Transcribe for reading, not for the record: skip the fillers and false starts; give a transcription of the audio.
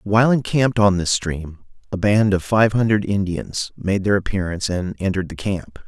While encamped on this stream, a band of 500 Indians made their appearance and entered the camp.